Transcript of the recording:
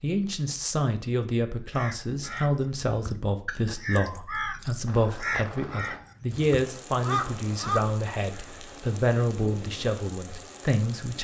The ancient society of the upper classes held themselves above this law, as above every other. The years finally produce around the head a venerable dishevelment, things which